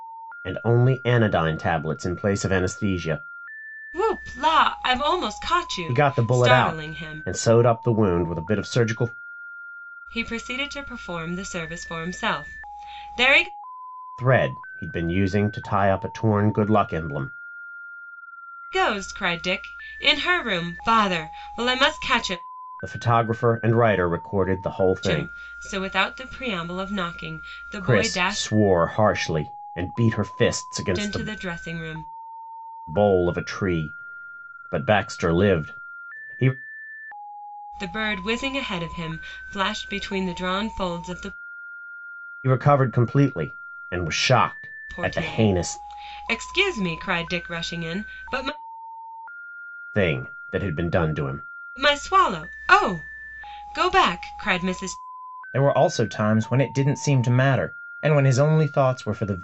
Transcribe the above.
And only anodyne tablets in place of anesthesia. Whoop la, I've almost caught you. He got the bullet out and sewed up the wound with a bit of surgical... He proceeded to perform the service for himself. There he... thread he'd been using to tie up a torn good luck emblem. Goes, cried Dick. In her room. Bother. Well, I must catch him. The photographer and writer recorded the whole thing. So without the preamble of knocking, the boy dashed... swore harshly and beat her fists against the dressing room bole of a tree. But Baxter lived. The bird whizzing ahead of him flashed between the drawn folds of the... He recovered completely and was shocked at the heinous... Excuse me, cried Dick, rushing in, but my... thing that had been done to him. My swallow. Oh! Go back, cried Mrs. There were also times when it didn't seem to matter, and when his only thoughts were for the